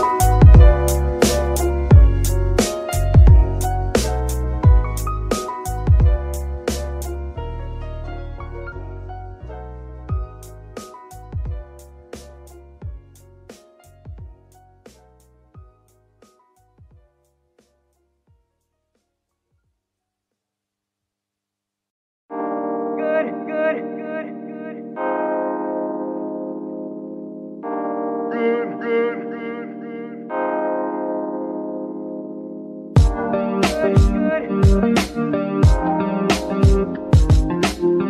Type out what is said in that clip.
(no speech)